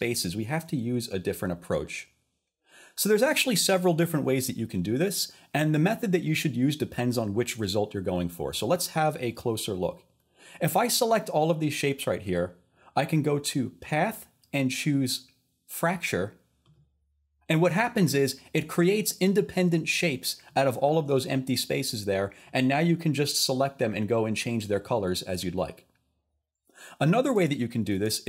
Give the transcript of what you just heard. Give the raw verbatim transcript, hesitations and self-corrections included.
bases, we have to use a different approach. So there's actually several different ways that you can do this, and the method that you should use depends on which result you're going for. So let's have a closer look. If I select all of these shapes right here, I can go to Path and choose Fracture. And what happens is it creates independent shapes out of all of those empty spaces there, and now you can just select them and go and change their colors as you'd like. Another way that you can do this